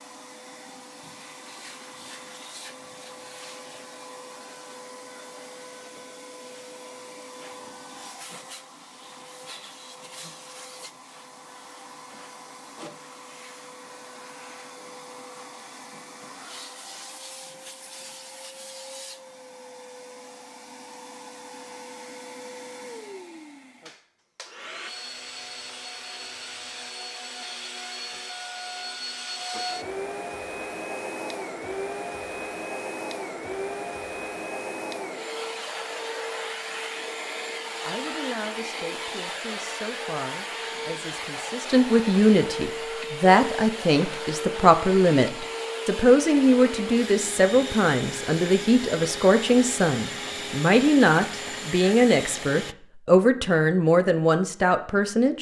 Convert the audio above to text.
I would allow the state to increase so far as is consistent with unity. That, I think, is the proper limit. Supposing he were to do this several times under the heat of a scorching sun, might he not, being an expert, overturn more than one stout personage?